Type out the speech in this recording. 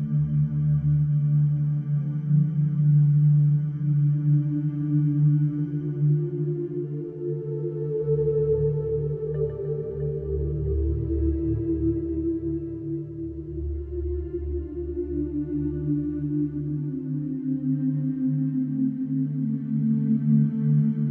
(no speech)